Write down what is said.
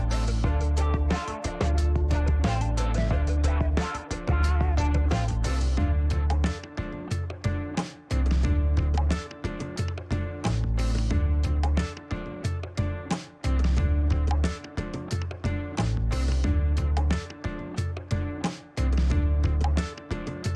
(no speech)